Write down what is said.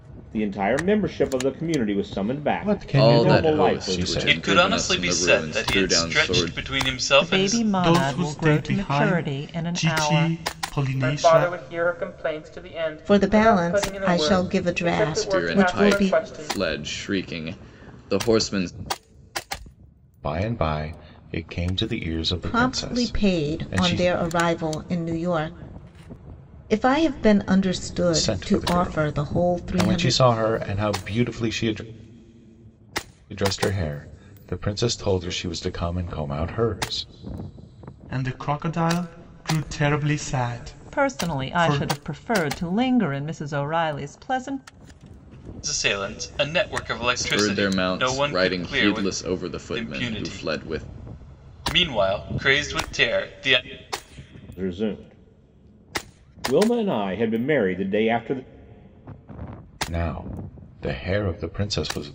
The entire membership of the community was summoned back. All that host it could honestly be said that he had stretched between himself and baby monad will grow to maturity in an hour. My father would hear her complaints to the end. For the balance, I shall give a draft, which will be fled shrieking. The horsemen. By and by, it came to the ears of the princess. Promptly paid on their arrival in New York. If I have been understood to offer the whole 300... And when she saw her and how beautifully she had dressed her hair, the princess told her she was to come and comb out hers. And the crocodile grew terribly sad. Personally, I should have preferred to linger in Mrs. O'Reilly's pleasant... assailants, a network of electricity. Spurred their mounts, riding heedless over the footmen who fled with. Meanwhile, crazed with terror, the... resumed. Wilma and I had been married the day after the... Now, the hair of the princess was